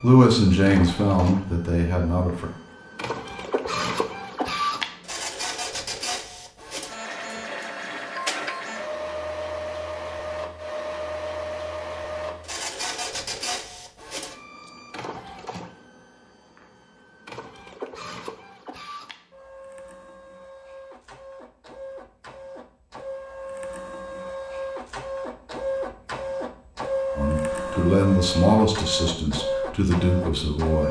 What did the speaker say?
Lewis and James found that they had an auto frame. To lend the smallest assistance to the Duke of Savoy.